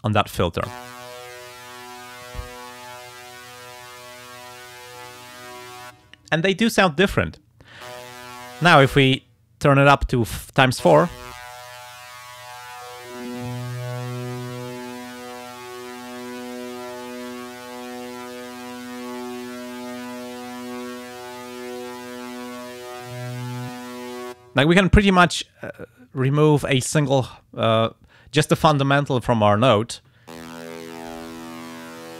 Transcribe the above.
on that filter. And they do sound different. Now, if we turn it up to ×4, like we can pretty much remove a single, just a fundamental from our note.